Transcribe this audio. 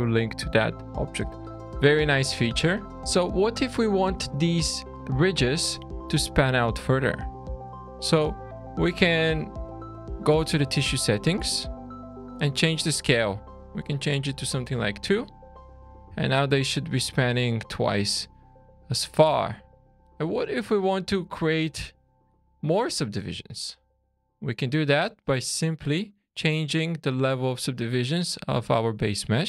link to that object. Very nice feature. So what if we want these ridges to span out further? So we can go to the tissue settings and change the scale. We can change it to something like 2. And now they should be spanning twice as far. And what if we want to create more subdivisions? We can do that by simply changing the level of subdivisions of our base mesh.